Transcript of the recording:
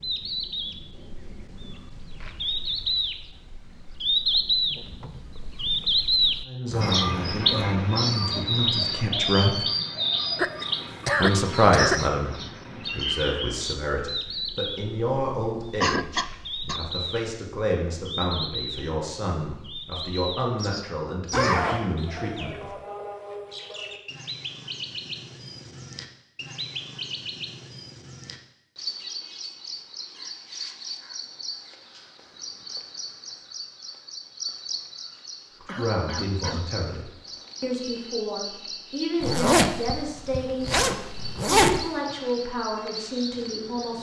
Our minds would not have kept right. I'm surprised, madam, he observed with severity, that in your old age you have the face to claim Mr. Bounderby for your son after your unnatural and inhuman treatment of him. Round involuntarily. Years before, even in this devastating intellectual power had seemed to be almost